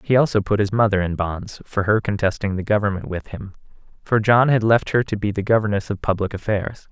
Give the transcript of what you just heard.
He also put his mother in bonds for her contesting the government with him, for John had left her to be the governess of public affairs.